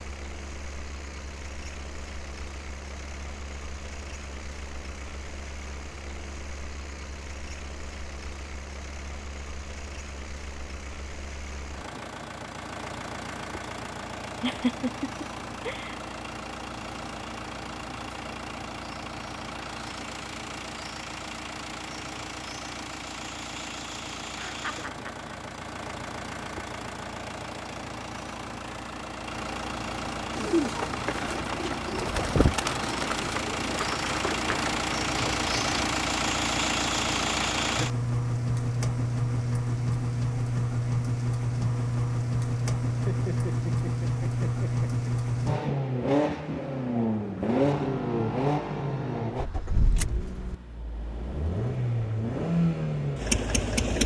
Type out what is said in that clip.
(no speech)